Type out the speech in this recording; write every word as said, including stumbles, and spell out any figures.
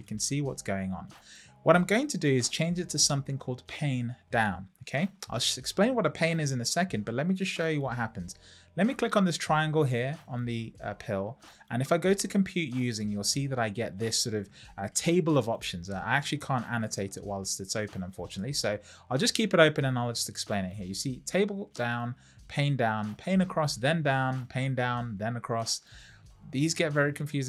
You can see what's going on. What I'm going to do is change it to something called pane down. Okay, I'll just explain what a pane is in a second, but let me just show you what happens. Let me click on this triangle here on the uh, pill. And if I go to compute using, you'll see that I get this sort of uh, table of options. Uh, I actually can't annotate it whilst it's open, unfortunately. So I'll just keep it open and I'll just explain it here. You see table down, pane down, pane across, then down, pane down, then across. These get very confusing.